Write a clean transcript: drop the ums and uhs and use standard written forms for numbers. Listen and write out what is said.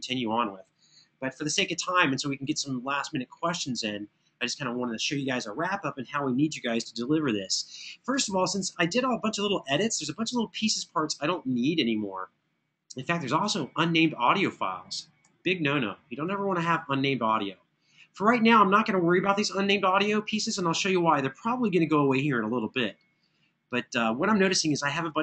continue on with. But for the sake of time, and so we can get some last-minute questions in, I just kind of wanted to show you guys a wrap-up and how we need you guys to deliver this. First of all, since I did a bunch of little edits, there's a bunch of little pieces, parts I don't need anymore. In fact, there's also unnamed audio files. Big no-no. You don't ever want to have unnamed audio. For right now, I'm not going to worry about these unnamed audio pieces, and I'll show you why. They're probably going to go away here in a little bit. But what I'm noticing is I have a bunch